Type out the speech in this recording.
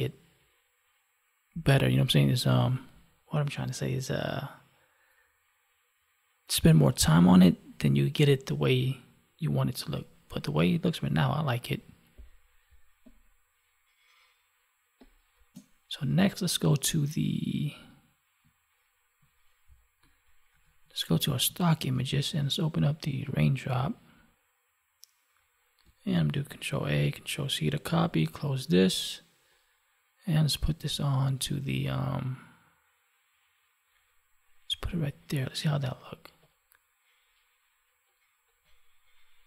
it better. You know what I'm saying? Is what I'm trying to say is spend more time on it, then you get it the way you want it to look. But the way it looks right now, I like it. So next, let's go to our stock images, and let's open up the raindrop. And I'm gonna do Control A, Control C to copy, close this, and let's put this on to the let's put it right there. Let's see how that looks.